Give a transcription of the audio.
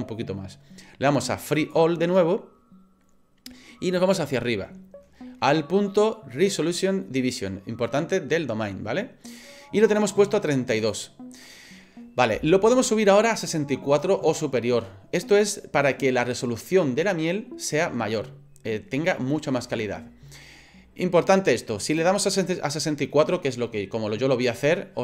un poquito más. Le damos a Free All de nuevo y nos vamos hacia arriba al punto Resolution Division, importante del domain, ¿vale? Y lo tenemos puesto a 32. Vale, lo podemos subir ahora a 64 o superior. Esto es para que la resolución de la miel sea mayor, tenga mucha más calidad. Importante esto, si le damos a 64, que es lo que, como yo lo voy a hacer,